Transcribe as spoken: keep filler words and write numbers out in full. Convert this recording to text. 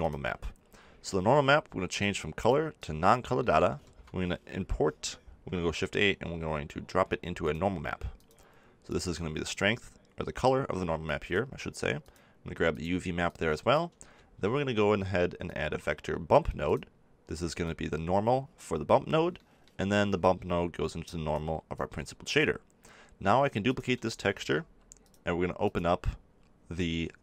normal map. So the normal map, we're going to change from color to non-color data. We're going to import, we're going to go Shift A, and we're going to drop it into a normal map. So this is going to be the strength, or the color of the normal map here, I should say. I'm going to grab the U V map there as well. Then we're going to go ahead and add a vector bump node. This is going to be the normal for the bump node, and then the bump node goes into the normal of our principled shader. Now I can duplicate this texture, and we're going to open up the